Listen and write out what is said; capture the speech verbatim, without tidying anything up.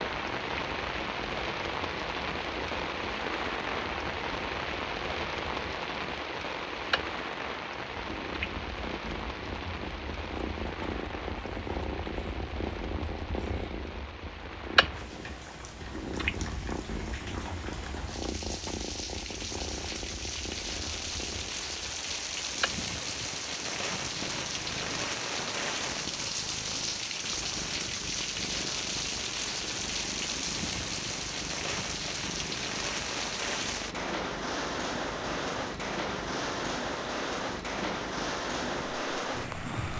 (no speech)